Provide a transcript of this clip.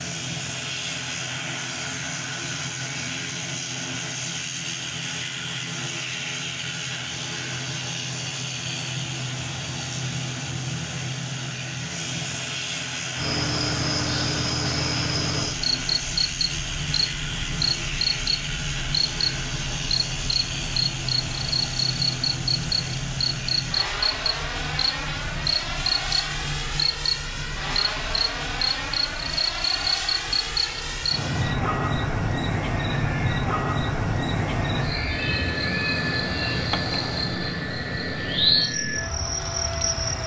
(no speech)